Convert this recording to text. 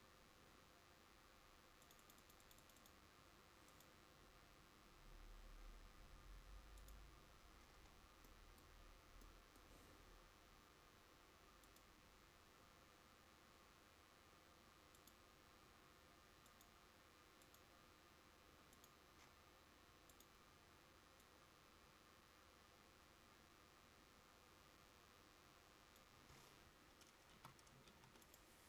(no speech)